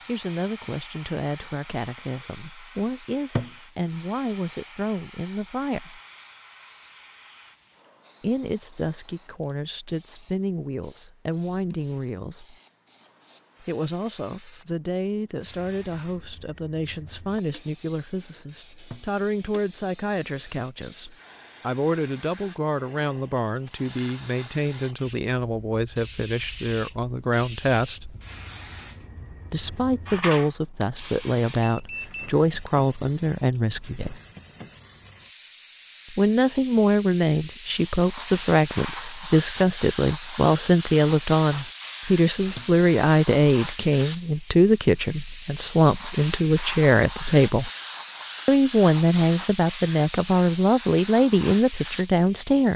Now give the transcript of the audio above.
Here's another question to add to our catechism. What is it, and why was it thrown in the fire? In its dusky corners stood spinning wheels and winding reels. It was also the day that started a host of the nation's finest nuclear physicists tottering toward psychiatrists' couches. I've ordered a double guard around the barn to be maintained until the animal boys have finished their on-the-ground test. Despite the rolls of dust that lay about, Joyce crawled under and rescued it. When nothing more remained, she poked the fragments disgustedly while Cynthia looked on. Peterson's bleary-eyed aide came into the kitchen and slumped into a chair at the table. "One that hangs about the neck of our lovely lady in the picture downstairs,"